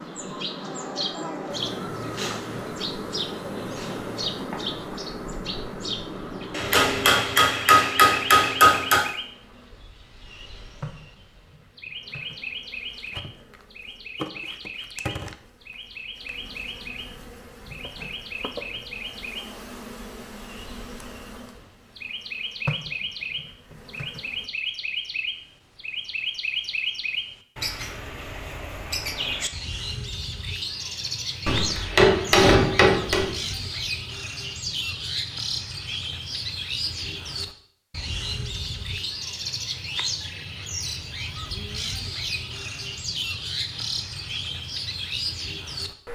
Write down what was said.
(no speech)